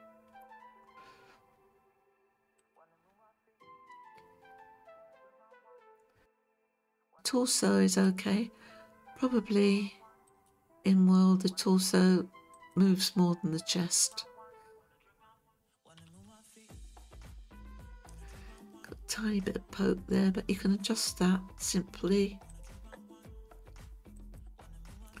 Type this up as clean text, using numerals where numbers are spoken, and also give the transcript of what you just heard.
Torso is okay. Probably in World the torso moves more than the chest. Got a tiny bit of poke there, but you can adjust that simply.